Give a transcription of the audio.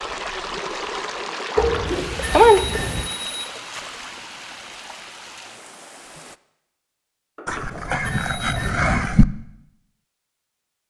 Come on.